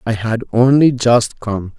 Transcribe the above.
I had only just come